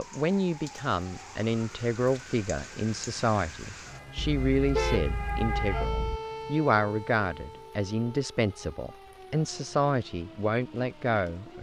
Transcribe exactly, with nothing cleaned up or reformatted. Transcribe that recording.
When you become an integral figure in society, she really said integral, you are regarded as indispensable, and society won't let go